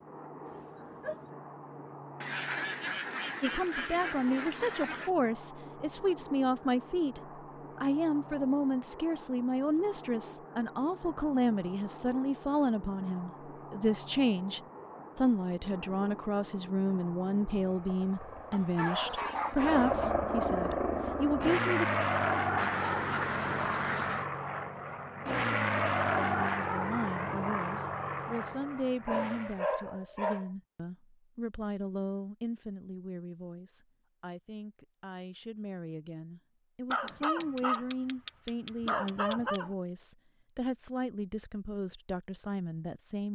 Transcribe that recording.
He comes back on me with such a force, it sweeps me off my feet. I am, for the moment, scarcely my own mistress. An awful calamity has suddenly fallen upon him. This change. Sunlight had drawn across his room in one pale beam and vanished. Perhaps, he said, you will give me the mine or yours will someday bring him back to us again, replied a low, infinitely weary voice. I think I should marry again. It was the same wavering, faintly ironical voice that had slightly discomposed Dr. Simon that same